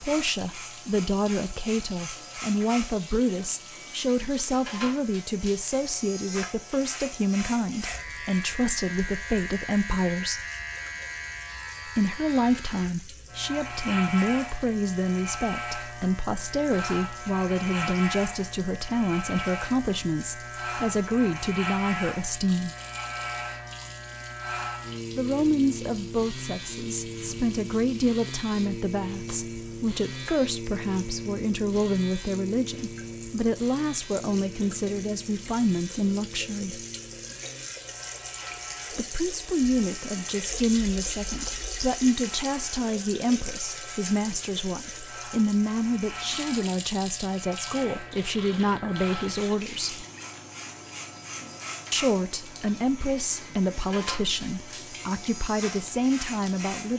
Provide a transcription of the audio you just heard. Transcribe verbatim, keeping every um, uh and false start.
Portia, the daughter of Cato and wife of Brutus, showed herself worthy to be associated with the first of humankind, and trusted with the fate of empires. In her lifetime she obtained more praise than respect, and posterity, while it has done justice to her talents and her accomplishments, has agreed to deny her esteem. The Romans of both sexes spent a great deal of time at the baths, which at first perhaps were interwoven with their religion, but at last were only considered as refinements in luxury. The principal eunuch of Justinian the Second threatened to chastise the empress, his master's wife, in the manner that children are chastised at school if she did not obey his orders. In short, an empress and a politician occupied at the same time about